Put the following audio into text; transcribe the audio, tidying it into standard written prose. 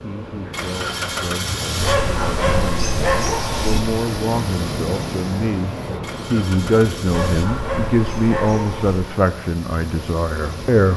more wrong himself than me. He who does know him gives me all the satisfaction I desire. There,